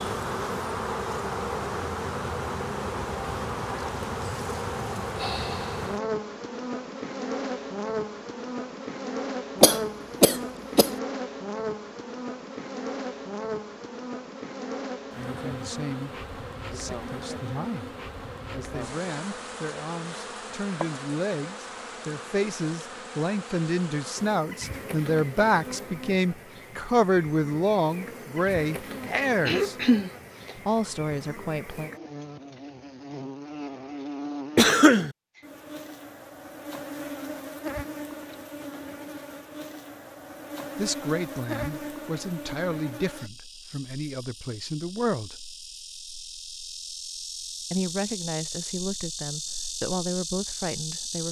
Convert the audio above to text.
Same sickness that I am. As they ran, their arms turned into legs, their faces lengthened into snouts, and their backs became covered with long, gray hairs. All stories are quite plain. This great land was entirely different from any other place in the world. And he recognized as he looked at them that while they were both frightened, they were